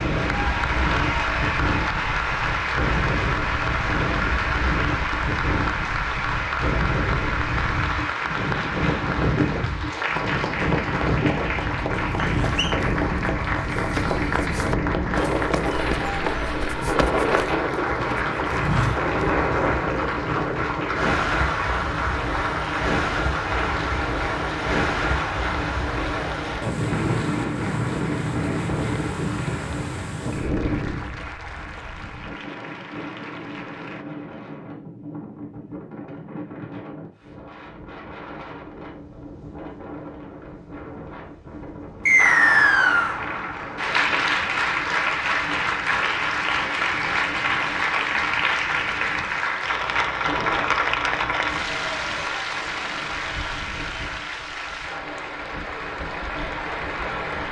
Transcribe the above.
(no speech)